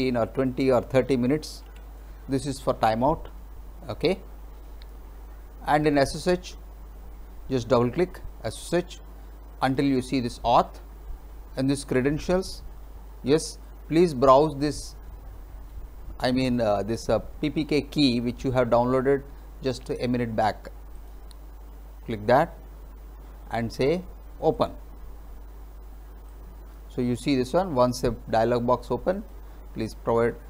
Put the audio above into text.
or 20 or 30 minutes. This is for timeout. Okay. And in SSH, just double click SSH until you see this auth and this credentials. Yes, please browse this, this PPK key which you have downloaded just a minute back. Click that and say open. So you see this one, once a dialog box open, please provide